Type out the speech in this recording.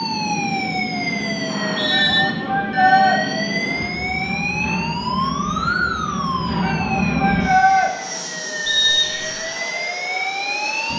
(no speech)